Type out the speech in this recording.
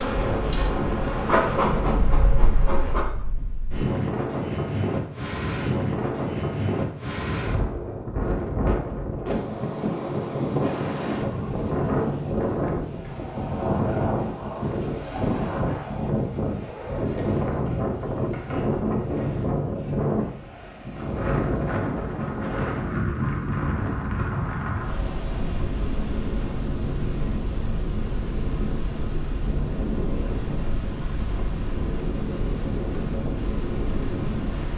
(no speech)